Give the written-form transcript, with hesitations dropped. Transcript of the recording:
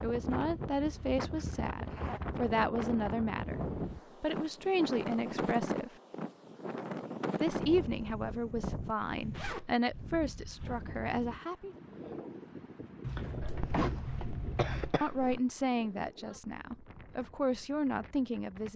It was not that his face was sad, for that was another matter, but it was strangely inexpressive. This evening, however, was fine, and at first it struck her as a happy not right in saying that just now. Of course you're not thinking of visiting